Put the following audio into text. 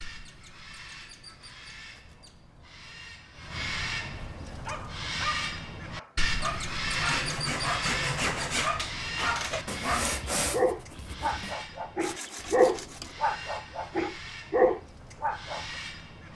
(no speech)